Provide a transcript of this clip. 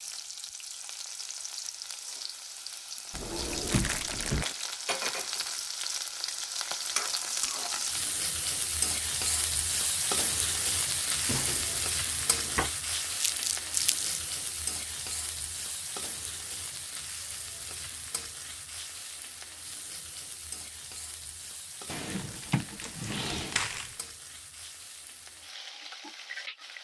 (no speech)